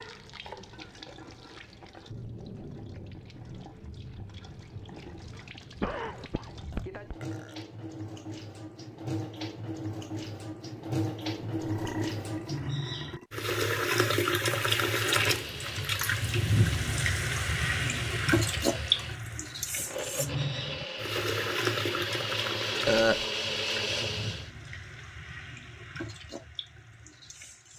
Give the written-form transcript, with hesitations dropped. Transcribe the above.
(no speech)